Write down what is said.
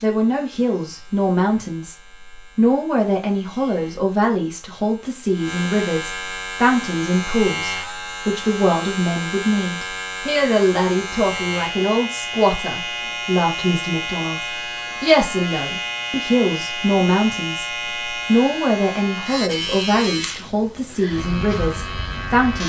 There were no hills nor mountains, nor were there any hollows or valleys to hold the seas and rivers, fountains and pools, which the world of men would need. "Hear the laddie talking like an old squatter," laughed Mr. McDonald. "Yes and no. Hills nor mountains, nor were there any hollows or valleys to hold the seas and rivers, fountains